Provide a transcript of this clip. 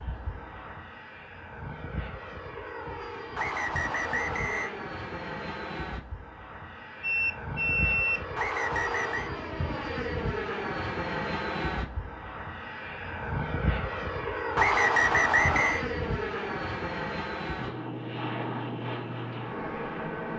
(no speech)